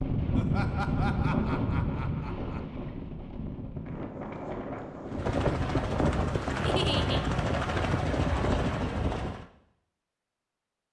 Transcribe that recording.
(no speech)